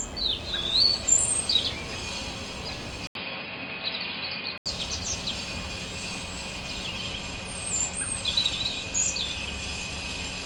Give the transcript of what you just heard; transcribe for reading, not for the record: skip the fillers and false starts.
(no speech)